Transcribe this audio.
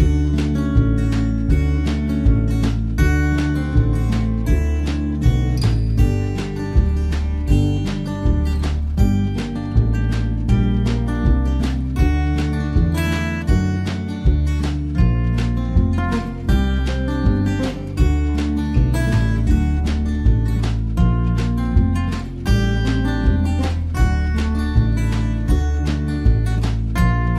(no speech)